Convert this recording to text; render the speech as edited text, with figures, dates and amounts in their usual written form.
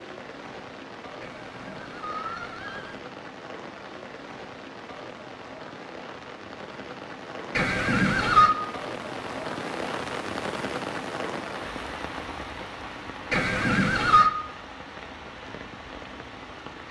(no speech)